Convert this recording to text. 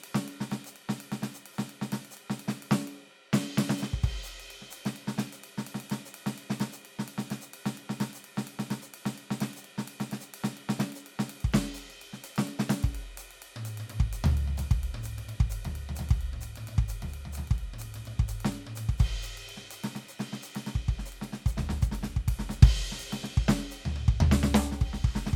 (no speech)